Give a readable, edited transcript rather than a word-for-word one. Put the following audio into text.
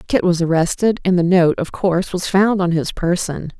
Kit was arrested, and the note, of course, was found on his person.